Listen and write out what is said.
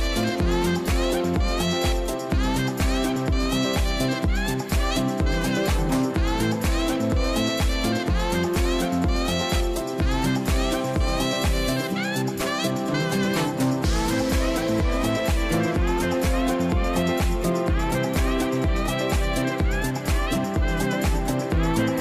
(no speech)